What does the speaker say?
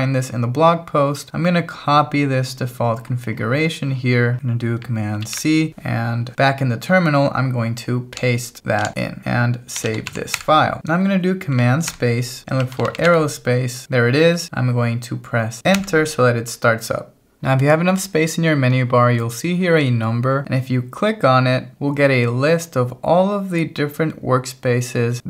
find this in the blog post. I'm going to copy this default configuration here. I'm going to do Command C, and back in the terminal, I'm going to paste that in and save this file. Now I'm going to do Command space and look for aerospace. There it is. I'm going to press Enter so that it starts up. Now, if you have enough space in your menu bar, you'll see here a number, and if you click on it, we'll get a list of all of the different workspaces